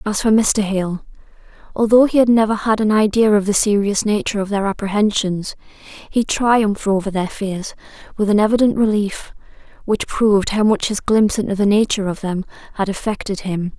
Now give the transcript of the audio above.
As for Mr. Hale, although he had never had an idea of the serious nature of their apprehensions, he triumphed over their fears with an evident relief, which proved how much his glimpse into the nature of them had affected him.